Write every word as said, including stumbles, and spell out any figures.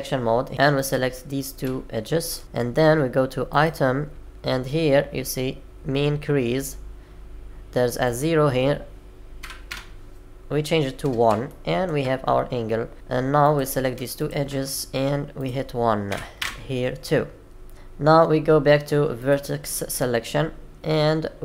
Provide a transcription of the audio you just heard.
selection mode and we select these two edges, and then we go to item, and here you see mean crease, there's a zero here, we change it to one and we have our angle. And now we select these two edges and we hit one here too. Now we go back to vertex selection and